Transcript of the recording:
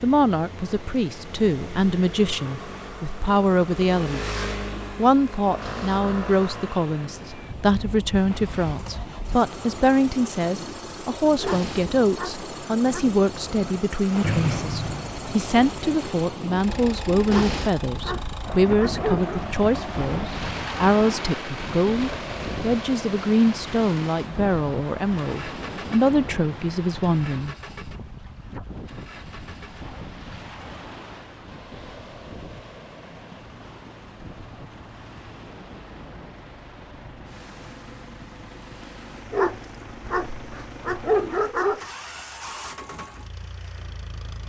The monarch was a priest too, and a magician, with power over the elements. One thought now engrossed the colonists, that of return to France. But, as Barrington says, a horse won't get oats unless he works steady between the traces. He sent to the fort mantles woven with feathers, quivers covered with choice furs, arrows tipped with gold, wedges of a green stone like beryl or emerald, and other trophies of his wanderings.